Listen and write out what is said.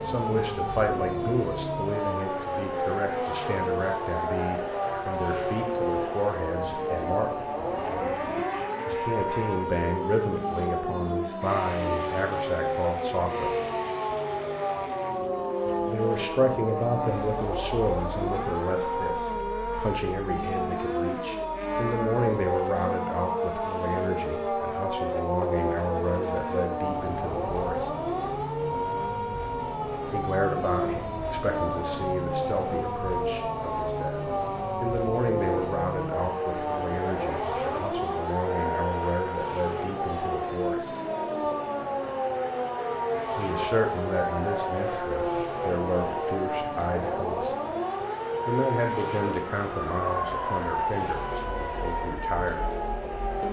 Some wish to fight like duelists, believing it to be correct to stand erect and be from their feet to their foreheads and more. His canteen banged rhythmically upon his thigh and his haversack coughed softly. They were striking about them with their swords and with their left fists, punching every head they could reach. In the morning they were routed out with early energy and hustled along a narrow road that led deep into the forest. He glared about him, expecting to see the stealthy approach of his dead. In the morning they were routed out with early energy and hustled along a narrow road that led deep into the forest. He was certain that in this instant there lurked a fierce-eyed host. The men had begun to count the miles upon their fingers. They grew tired.